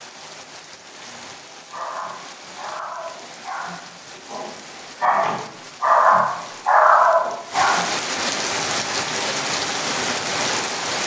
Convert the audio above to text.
(no speech)